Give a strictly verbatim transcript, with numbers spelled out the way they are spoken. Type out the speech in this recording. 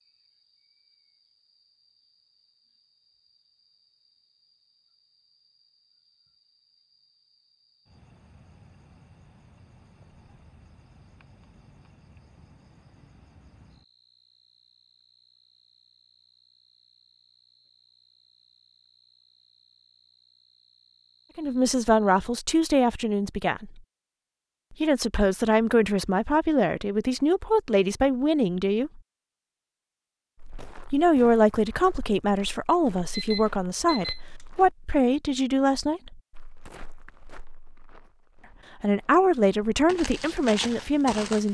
Of Missus Van Raffles' Tuesday afternoons began. You don't suppose that I am going to risk my popularity with these Newport ladies by winning, do you? You know you are likely to complicate matters for all of us if you work on the side. What, pray, did you do last night? And an hour later returned with the information that Fiametta was in